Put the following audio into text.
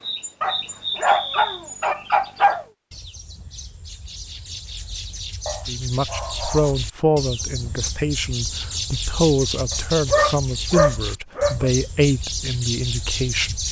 Much thrown forward in gestation, the toes are turned somewhat inward. They aid in the indication.